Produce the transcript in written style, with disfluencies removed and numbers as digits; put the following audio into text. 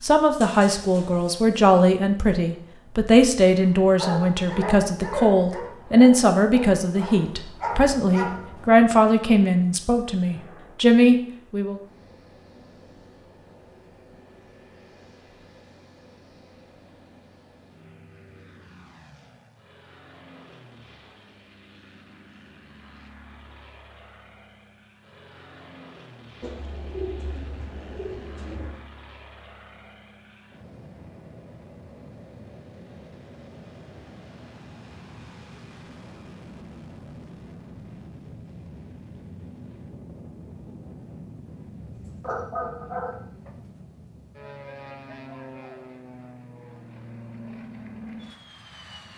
Some of the high school girls were jolly and pretty, but they stayed indoors in winter because of the cold, and in summer because of the heat. Presently, Grandfather came in and spoke to me. "Jimmy, we will..."